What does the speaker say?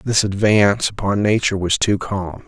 This advance upon nature was too calm.